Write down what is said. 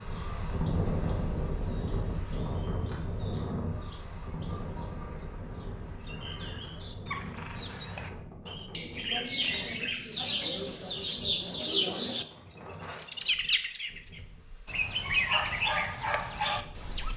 (no speech)